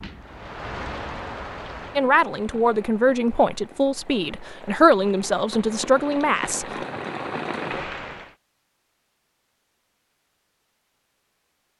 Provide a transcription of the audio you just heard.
and rattling toward the converging point at full speed and hurling themselves into the struggling mass.